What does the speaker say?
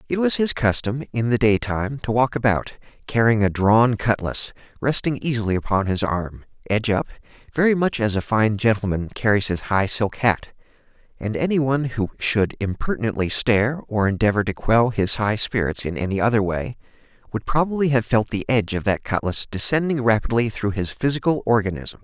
It was his custom, in the daytime, to walk about, carrying a drawn cutlass, resting easily upon his arm, edge up, very much as a fine gentleman carries his high silk hat, and anyone who should impertinently stare or endeavor to quell his high spirits in any other way would probably have felt the edge of that cutlass descending rapidly through his physical organism.